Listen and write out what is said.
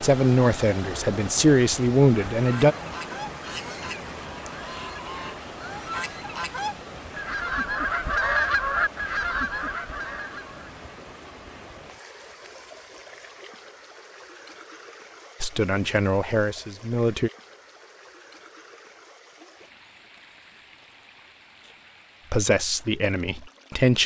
7 North Enders had been seriously wounded and had got... stood on General Harris's military possess the enemy. Tension